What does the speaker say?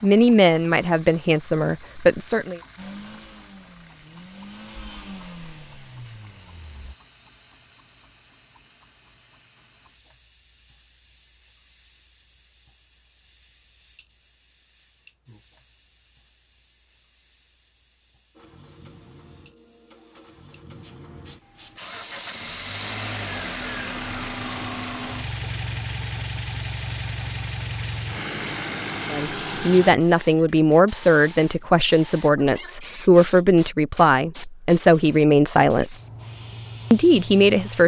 Many men might have been handsomer, but certainly... knew that nothing would be more absurd than to question subordinates, who were forbidden to reply, and so he remained silent. Indeed, he made it his first